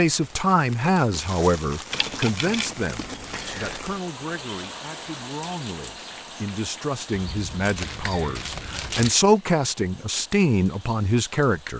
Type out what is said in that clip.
pace of time has, however, convinced them that Colonel Gregory acted wrongly in distrusting his magic powers, and so casting a stain upon his character.